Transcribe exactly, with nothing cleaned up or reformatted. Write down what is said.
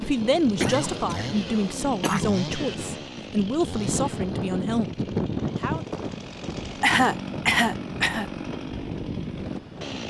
If he then was justified in doing so of his own choice, and willfully suffering to be unhelmed, how...